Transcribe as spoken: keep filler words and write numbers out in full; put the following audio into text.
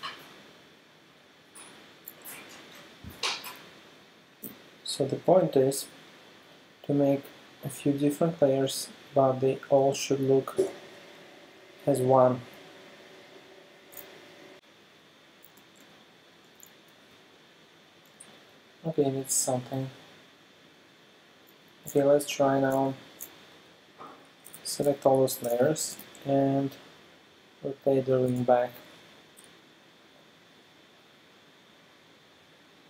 So the point is to make a few different layers, but they all should look as one. Okay, it's something. Okay, let's try now. Select all those layers and rotate the ring back.